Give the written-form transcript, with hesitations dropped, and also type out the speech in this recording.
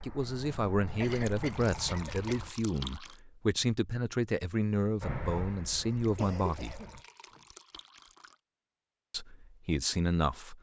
It was as if I were inhaling at every breath some deadly fume, which seemed to penetrate to every nerve and bone and sinew of my body. He had seen enough.